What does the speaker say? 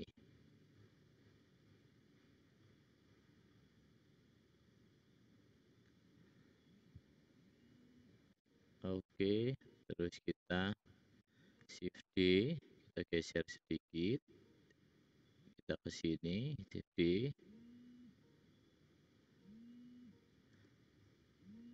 Oke, terus kita Shift D, kita geser sedikit, kita ke sini, Shift D.